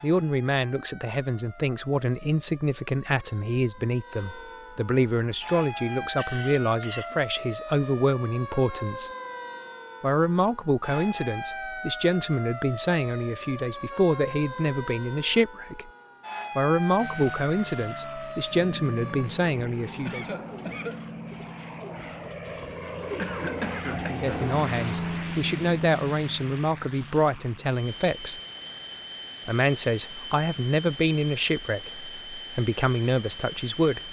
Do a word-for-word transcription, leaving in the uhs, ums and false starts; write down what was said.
The ordinary man looks at the heavens and thinks what an insignificant atom he is beneath them. The believer in astrology looks up and realises afresh his overwhelming importance. By a remarkable coincidence, this gentleman had been saying only a few days before that he had never been in a shipwreck. By a remarkable coincidence, this gentleman had been saying only a few days before. Death in our hands, we should no doubt arrange some remarkably bright and telling effects. A man says, "I have never been in a shipwreck," and becoming nervous touches wood.